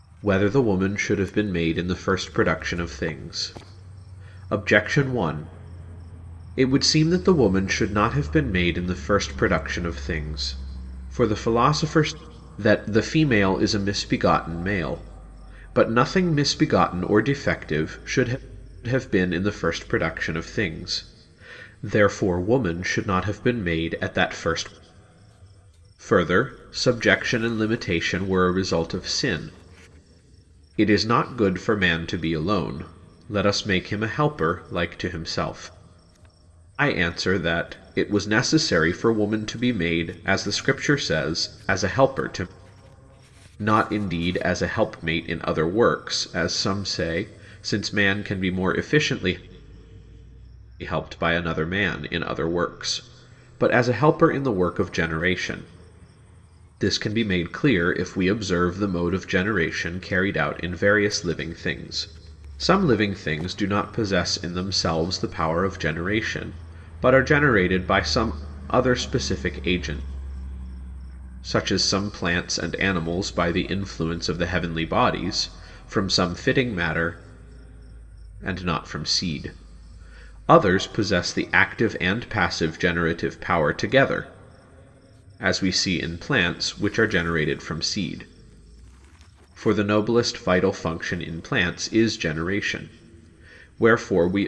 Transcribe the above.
Whether the woman should have been made in the first production of things? Objection 1. It would seem that the woman should not have been made in the first production of things. For the Philosopher says that the female is a misbegotten male. But nothing misbegotten or defective should have been in the first production of things. Therefore woman should not have been made at that first. Further, subjection and limitation were a result of sin. It is not good for man to be alone. Let us make him a helper like to himself. I answer that it was necessary for woman to be made, as the Scripture says, as a helper to, not indeed as a helpmate in other works, as some say, since man can be more efficiently helped by another man in other works, but as a helper in the work of generation. This can be made clear if we observe the mode of generation carried out in various living things. Some living things do not possess in themselves the power of generation, but are generated by some other specific agent, such as some plants and animals by the influence of the heavenly bodies, from some fitting matter, and not from seed. Others possess the active and passive generative power together, as we see in plants which are generated from seed. For the noblest vital function in plants is generation. Wherefore we